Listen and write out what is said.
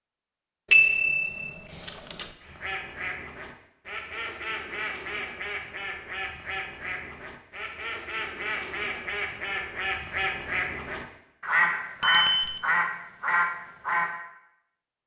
(no speech)